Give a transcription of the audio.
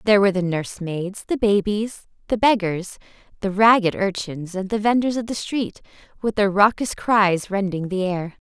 There were the nursemaids, the babies, the beggars, the ragged urchins, and the vendors of the street, with their raucous cries rending the air.